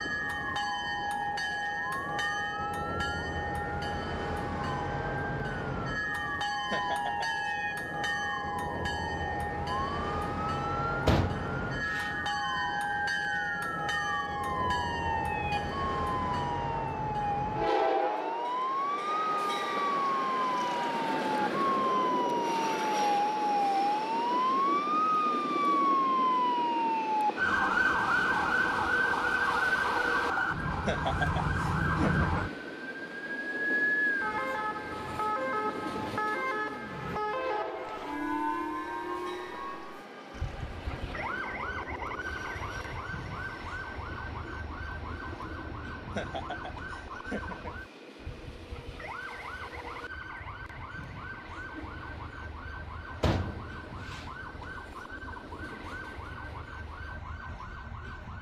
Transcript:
(no speech)